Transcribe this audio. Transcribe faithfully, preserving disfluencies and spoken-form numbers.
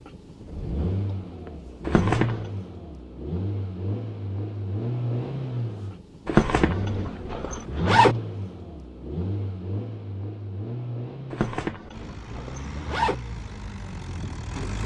(no speech)